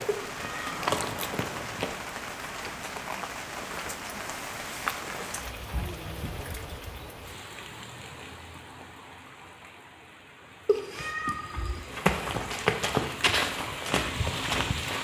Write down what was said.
(no speech)